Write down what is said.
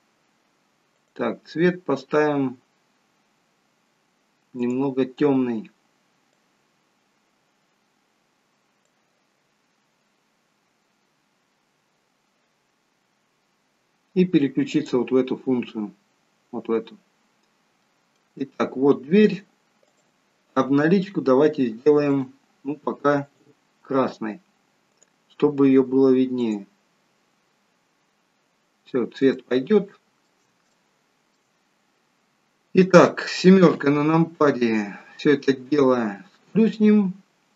Так, цвет поставим немного темный. И переключиться вот в эту функцию. Вот в эту. Итак, вот дверь. Обналичку давайте сделаем, ну, пока красной, чтобы ее было виднее. Все, цвет пойдет. Итак, семерка на нампаде. Все это дело сплюснем.